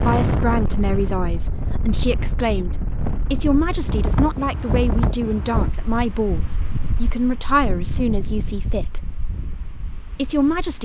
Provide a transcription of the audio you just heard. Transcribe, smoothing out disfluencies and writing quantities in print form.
Fire sprang to Mary's eyes, and she exclaimed: "If your Majesty does not like the way we do and dance at my balls, you can retire as soon as you see fit." "If your Majesty